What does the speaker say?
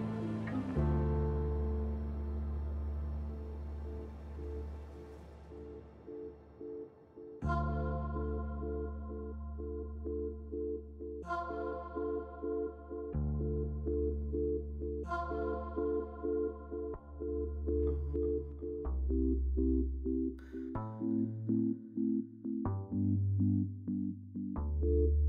(no speech)